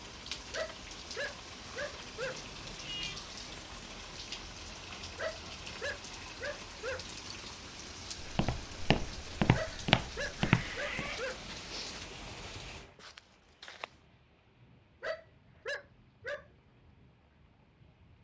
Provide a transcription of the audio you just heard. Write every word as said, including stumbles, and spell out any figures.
(no speech)